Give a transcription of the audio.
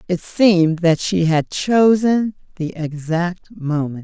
It seemed that she had chosen the exact moment.